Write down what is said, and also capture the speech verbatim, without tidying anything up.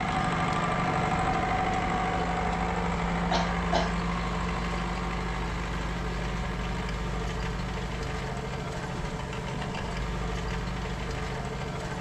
(no speech)